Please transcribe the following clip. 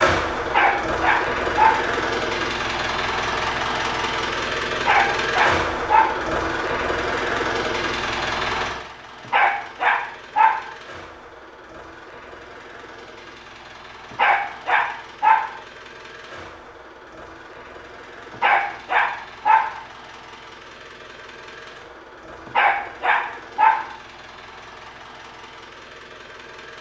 (no speech)